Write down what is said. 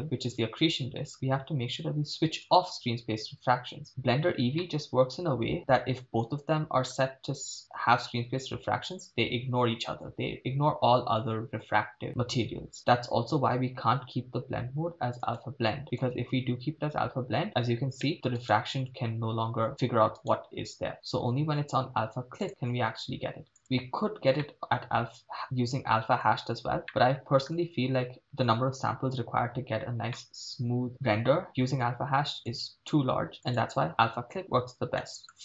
which is the accretion disk, we have to make sure that we switch off screen space refractions. Blender EV just works in a way that if both of them are set to have screen space refractions, they ignore each other. They ignore all other refractive materials. That's also why we can't keep the blend mode as alpha blend, because if we do keep it as alpha blend, as you can see, the refraction can no longer figure out what is there. So only when it's on alpha click can we actually get it. We could get it at alpha using alpha hashed as well, but I personally feel like the number of samples required to get a nice smooth render using alpha hashed is too large, and that's why alpha click works the best.